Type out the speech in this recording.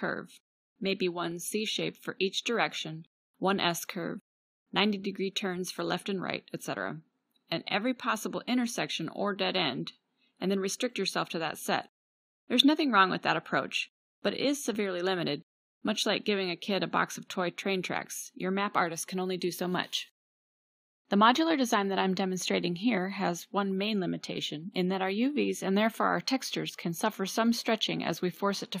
curve, maybe one C-shape for each direction, one S-curve, 90-degree turns for left and right, etc., and every possible intersection or dead end, and then restrict yourself to that set. There's nothing wrong with that approach, but it is severely limited, much like giving a kid a box of toy train tracks. Your map artist can only do so much. The modular design that I'm demonstrating here has one main limitation, in that our UVs and therefore our textures can suffer some stretching as we force it to